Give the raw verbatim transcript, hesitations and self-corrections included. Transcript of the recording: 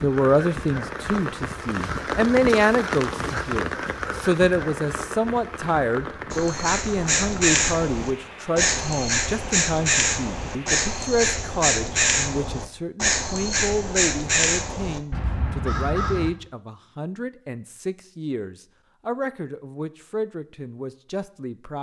There were other things too to see, and many anecdotes to hear, so that it was a somewhat tired, though happy and hungry party which trudged home just in time to tea. The picturesque cottage in which a certain quaint old lady had attained to the ripe age of a hundred and six years, a record of which Fredericton was justly proud.